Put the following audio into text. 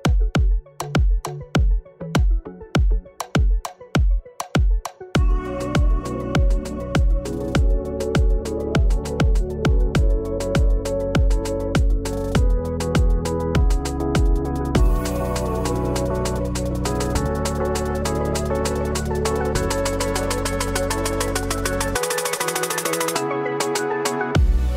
(no speech)